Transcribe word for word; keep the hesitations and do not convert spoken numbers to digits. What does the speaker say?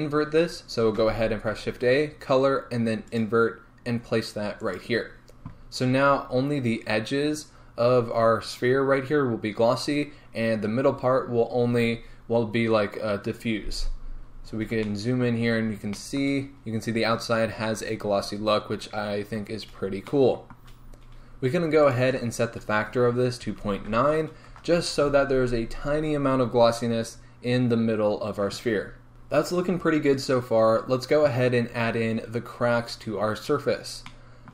invert this, so go ahead and press Shift A, color, and then invert, and place that right here. So now only the edges of our sphere right here will be glossy, and the middle part will only will be like uh, diffuse. So we can zoom in here and you can see you can see the outside has a glossy look, which I think is pretty cool. We can go ahead and set the factor of this to zero point nine, just so that there's a tiny amount of glossiness in the middle of our sphere. That's looking pretty good so far. Let's go ahead and add in the cracks to our surface.